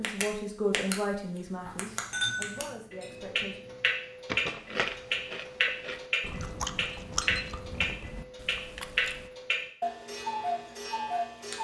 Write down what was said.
what is good and right in these matters, as well as the expectation.